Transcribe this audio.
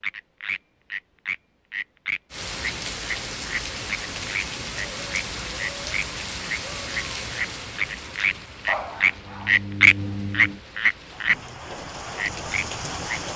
(no speech)